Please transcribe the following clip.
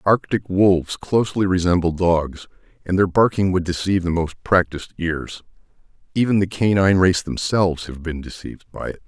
Arctic wolves closely resemble dogs, and their barking would deceive the most practiced ears. Even the canine race themselves have been deceived by it.